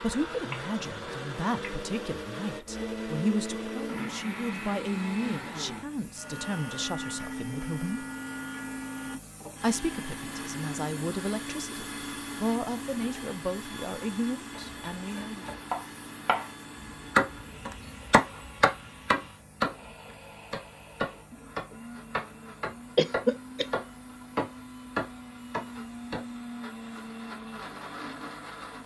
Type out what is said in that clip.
But who could imagine that on that particular night, when he was to close, she would by a mere chance determine to shut herself in with her window? I speak of hypnotism as I would of electricity, for of the nature of both we are ignorant, and we know not.